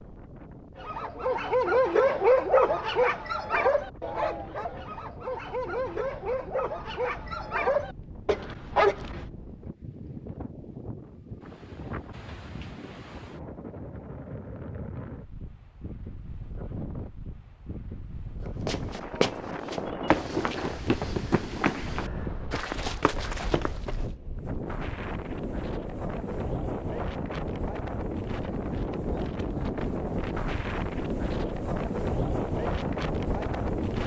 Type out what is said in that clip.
(no speech)